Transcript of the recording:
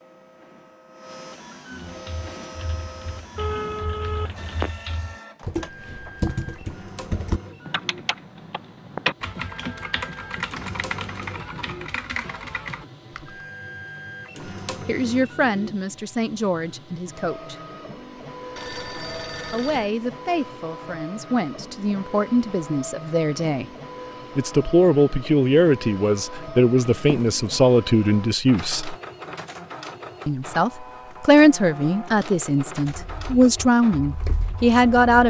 Here's your friend, Mr. St. George, and his coach. Away the faithful friends went to the important business of their day. Its deplorable peculiarity was that it was the faintness of solitude and disuse. Himself, Clarence Hervey, at this instant, was drowning. He had got out of